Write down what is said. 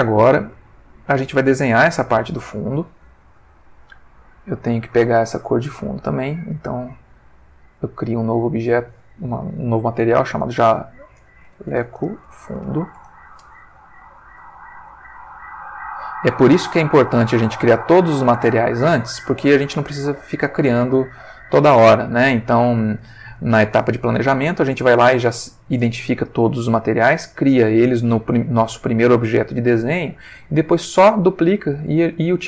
Agora, a gente vai desenhar essa parte do fundo. Eu tenho que pegar essa cor de fundo também, então eu crio um novo objeto, um novo material chamado jaleco fundo. É por isso que é importante a gente criar todos os materiais antes, porque a gente não precisa ficar criando toda hora, né? Então, na etapa de planejamento, a gente vai lá e já identifica todos os materiais, cria eles no nosso primeiro objeto de desenho, e depois só duplica e utiliza